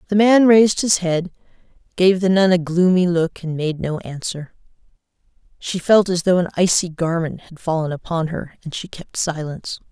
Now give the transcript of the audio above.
The man raised his head, gave the nun a gloomy look, and made no answer. She felt as though an icy garment had fallen upon her, and she kept silence.